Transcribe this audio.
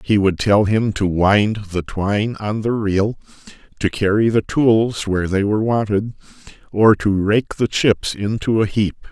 He would tell him to wind the twine on the reel, to carry the tools where they were wanted, or to rake the chips into a heap.